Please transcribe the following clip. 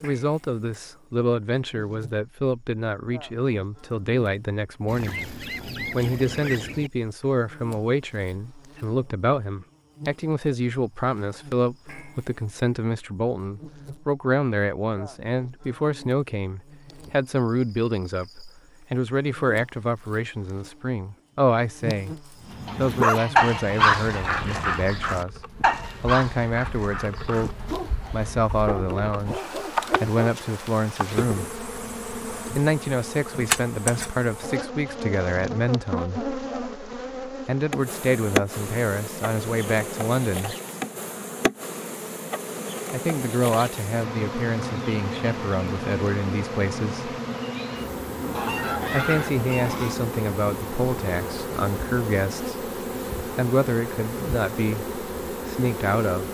The result of this little adventure was that Philip did not reach Ilium till daylight the next morning. When he descended sleepy and sore from a way train and looked about him, acting with his usual promptness, Philip, with the consent of Mr. Bolton, broke ground there at once, and, before snow came, had some rude buildings up, and was ready for active operations in the spring. Oh, I say, those were the last words I ever heard of Mr. Bagshaw's. A long time afterwards I pulled myself out of the lounge and went up to Florence's room. In 1906 we spent the best part of 6 weeks together at Mentone, and Edward stayed with us in Paris on his way back to London. I think the girl ought to have the appearance of being chaperoned with Edward in these places. I fancy he asked me something about the poll tax on curb guests, and whether it could not be sneaked out of.